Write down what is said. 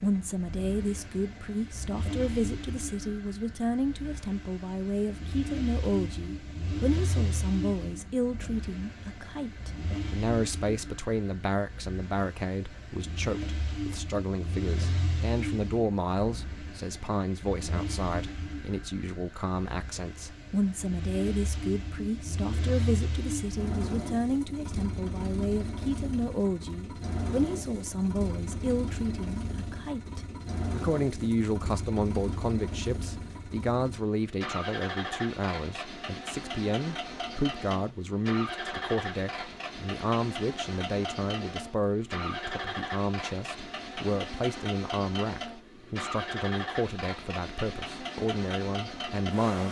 One summer day, this good priest, after a visit to the city, was returning to his temple by way of Kita-no-Oji, when he saw some boys ill-treating a kite. The narrow space between the barracks and the barricade was choked with struggling figures. "Stand from the door, Miles," says Pine's voice outside, in its usual calm accents. One summer day, this good priest, after a visit to the city, was returning to his temple by way of Kita-no-Oji, when he saw some boys ill-treating a kite. According to the usual custom on board convict ships, the guards relieved each other every 2 hours, and at 6 p.m, the poop guard was removed to the quarterdeck, and the arms which, in the daytime, were disposed on the top of the arm chest, were placed in an arm rack, constructed on the quarterdeck for that purpose. Ordinary one, and Miles